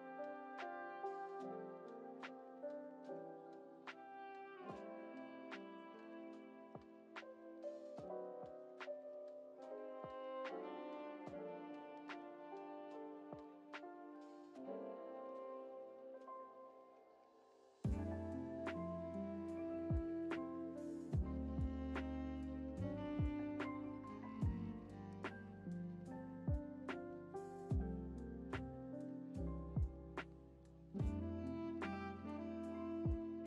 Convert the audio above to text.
(no speech)